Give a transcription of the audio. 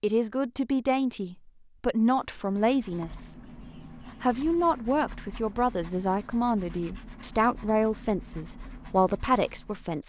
It is good to be dainty, but not from laziness. Have you not worked with your brothers as I commanded you? Stout rail fences, while the paddocks were fenced